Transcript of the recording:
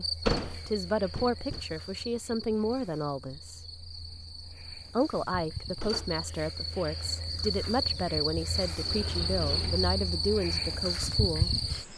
'Tis but a poor picture, for she is something more than all this. Uncle Ike, the postmaster at the Forks, did it much better when he said to Preachy Bill, the night of the doings at the Cove School,